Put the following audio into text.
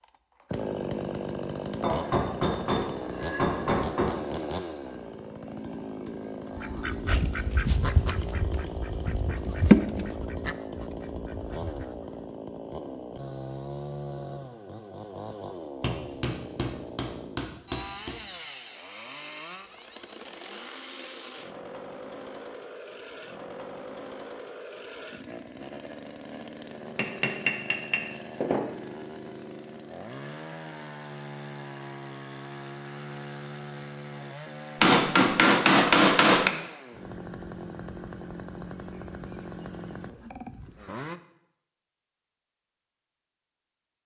(no speech)